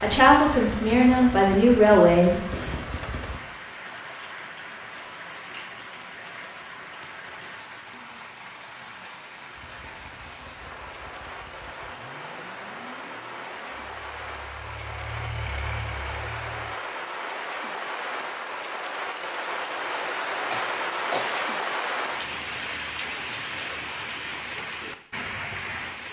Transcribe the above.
I traveled from Smyrna by the new railway.